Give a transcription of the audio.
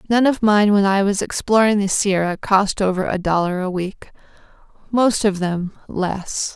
None of mine when I was exploring the Sierra cost over $1 a week. Most of them less.